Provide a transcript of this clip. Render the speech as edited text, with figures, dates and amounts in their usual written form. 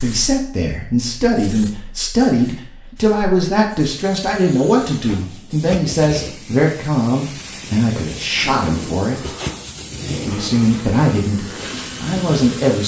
We sat there and studied till I was that distressed I didn't know what to do. And then he says, very calm, and I could have shot him for it pretty soon, but I didn't. I wasn't ever